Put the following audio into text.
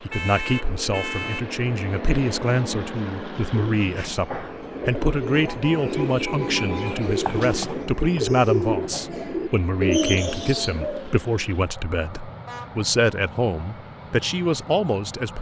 He could not keep himself from interchanging a piteous glance or two with Marie at supper, and put a great deal too much unction into his caress to please Madame Voss, when Marie came to kiss him before she went to bed. It was said at home that she was almost as